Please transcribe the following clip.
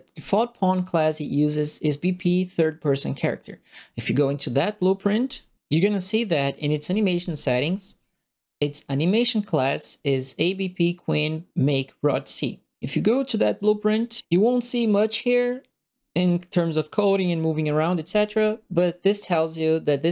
default pawn class it uses is BP third-person character. If you go into that blueprint, you're going to see that in its animation settings, its animation class is ABP Queen Make Rod C. If you go to that blueprint, you won't see much here in terms of coding and moving around, etc. But this tells you that this